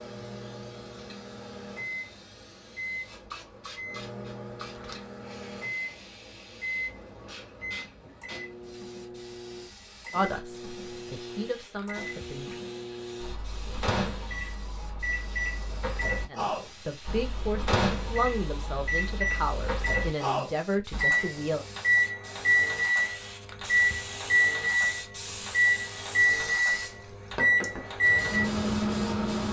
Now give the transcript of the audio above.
Sawdust. The heat of summer continues. And the big horses flung themselves into the collars in an endeavor to get the wheel.